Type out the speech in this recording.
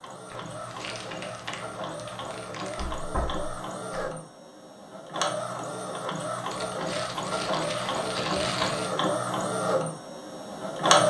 (no speech)